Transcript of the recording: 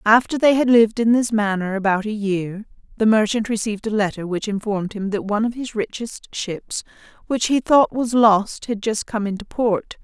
After they had lived in this manner about a year, the merchant received a letter which informed him that one of his richest ships, which he thought was lost, had just come into port,